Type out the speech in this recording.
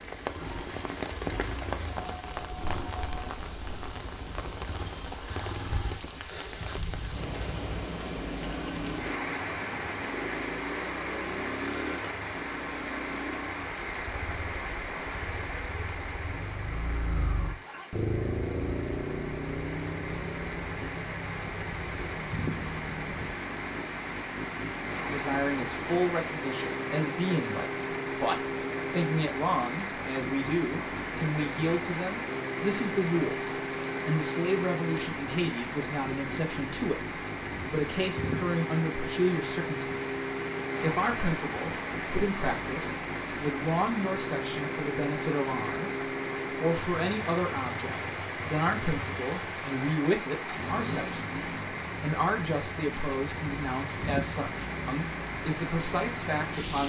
Desiring its full recognition as being right, but thinking it wrong, as we do, can we yield to them? This is the rule, and the slave revolution in Haiti was not an exception to it, but a case occurring under peculiar circumstances. If our principle, put in practice, would wrong your section for the benefit of ours, or for any other object, then our principle, and we with it, are sectional, and are justly opposed and denounced as such, is the precise fact upon